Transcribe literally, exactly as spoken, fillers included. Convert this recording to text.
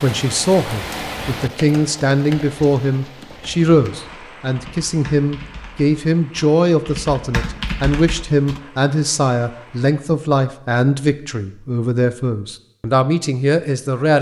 When she saw him, with the king standing before him, she rose, and kissing him, gave him joy of the sultanate, and wished him and his sire length of life and victory over their foes. And our meeting here is the rare